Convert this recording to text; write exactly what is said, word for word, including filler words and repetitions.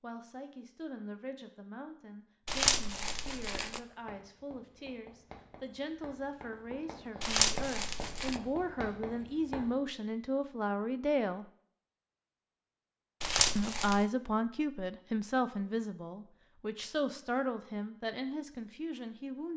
While Psyche stood on the ridge of the mountain, shaking with fear and with eyes full of tears, the gentle Zephyr raised her from the earth and bore her with an easy motion into a flowery dale. Of eyes upon Cupid, himself invisible, which so startled him that in his confusion he wounded